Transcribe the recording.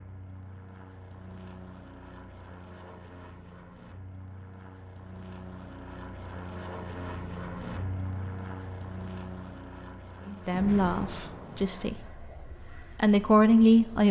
Them laugh to stay. And accordingly, I